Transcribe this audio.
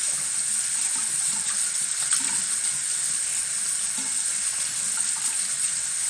(no speech)